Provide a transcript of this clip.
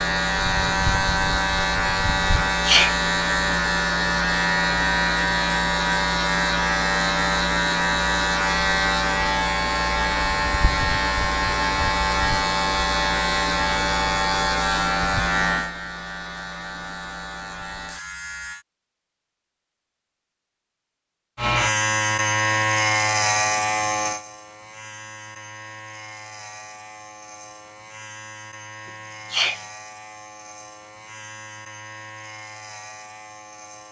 (no speech)